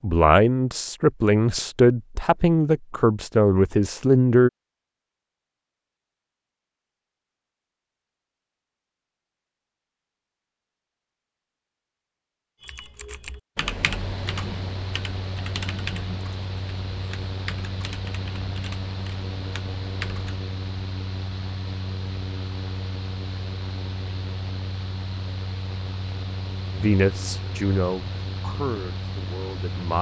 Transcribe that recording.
blind stripling stood tapping the curbstone with his slender Venus, Juno, curves the world admires.